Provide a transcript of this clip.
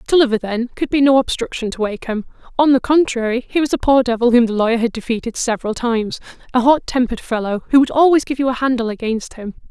Tulliver, then, could be no obstruction to Wakem. On the contrary, he was a poor devil whom the lawyer had defeated several times, a hot-tempered fellow who would always give you a handle against him.